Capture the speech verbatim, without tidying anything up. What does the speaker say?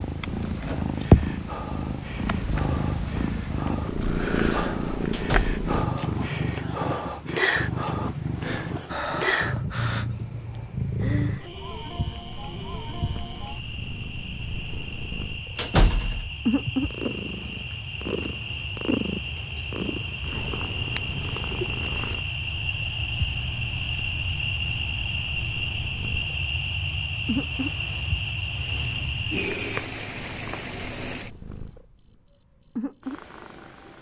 (no speech)